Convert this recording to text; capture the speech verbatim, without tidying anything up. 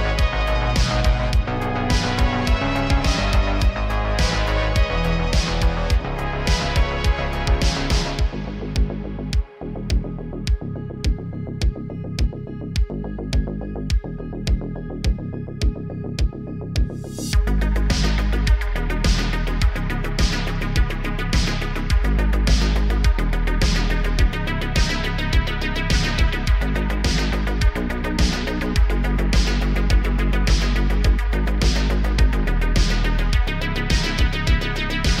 (no speech)